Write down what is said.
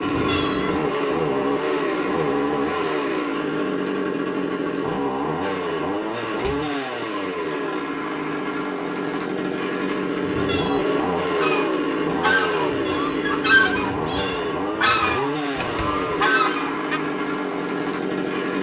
(no speech)